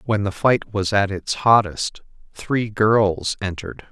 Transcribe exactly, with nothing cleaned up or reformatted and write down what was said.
When the fight was at its hottest, three girls entered.